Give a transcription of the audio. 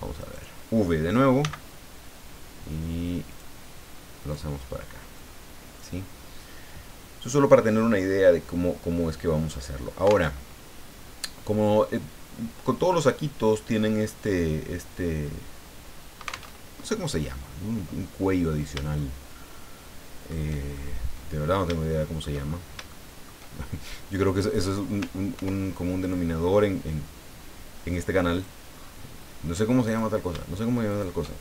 Vamos a ver, V de nuevo y lo hacemos para acá, ¿sí? Eso solo para tener una idea de cómo es que vamos a hacerlo. Ahora, como con todos los saquitos tienen no sé cómo se llama, un cuello adicional, de verdad no tengo idea de cómo se llama. Yo creo que eso es un común denominador en este canal. No sé cómo se llama tal cosa,